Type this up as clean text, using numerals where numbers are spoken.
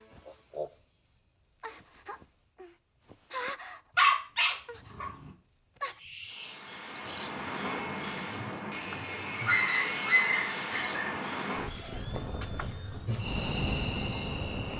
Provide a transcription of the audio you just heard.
(no speech)